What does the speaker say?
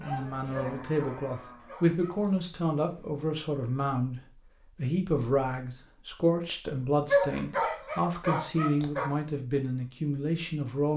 in the manner of a tablecloth, with the cornice turned up over a sort of mound, a heap of rags, scorched and blood-stained, half concealing what might have been an accumulation of raw